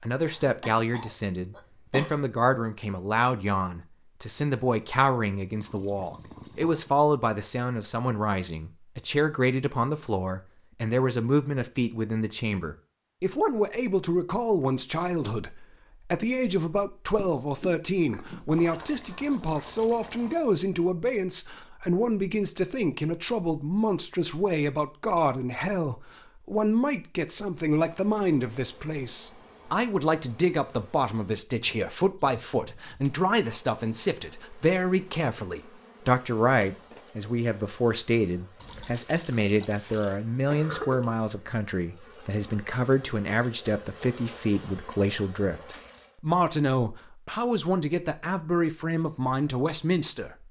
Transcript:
Another step Galliard descended. Then from the guardroom came a loud yawn, to send the boy cowering against the wall. It was followed by the sound of someone rising. A chair grated upon the floor, and there was a movement of feet within the chamber. If one were able to recall one's childhood, at the age of about 12 or 13, when the artistic impulse so often goes into abeyance, and one begins to think in a troubled, monstrous way about God and hell, one might get something like the mind of this place. I would like to dig up the bottom of this ditch here, foot by foot, and dry the stuff and sift it very carefully. Dr. Wright, as we have before stated, has estimated that there are 1 million square miles of country that has been covered to an average depth of 50 feet with glacial drift. Martineau, how is one to get the Avebury frame of mind to Westminster?